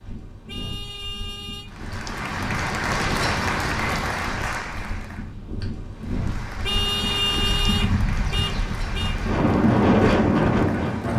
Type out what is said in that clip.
(no speech)